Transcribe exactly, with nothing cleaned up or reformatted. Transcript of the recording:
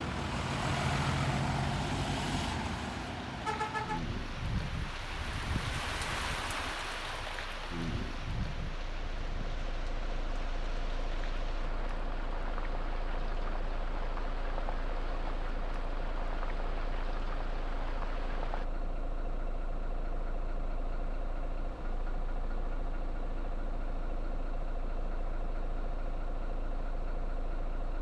(no speech)